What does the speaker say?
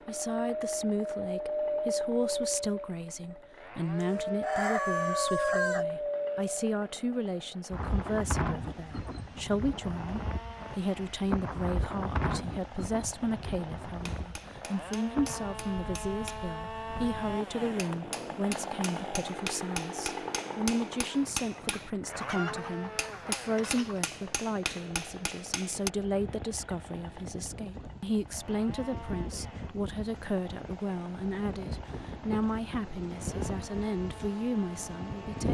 Beside the smooth lake, his horse was still grazing, and mounting it they were borne swiftly away. I see our two relations are conversing over there. Shall we join them? He had retained the brave heart that he had possessed when a caliph, however, and freeing himself from the vizier's bill, he hurried to the room whence came the pitiful sounds. When the magician sent for the prince to come to him, the frozen breath replied to the messengers and so delayed the discovery of his escape. He explained to the prince what had occurred at the well and added, "Now my happiness is at an end, for you, my son, will be taken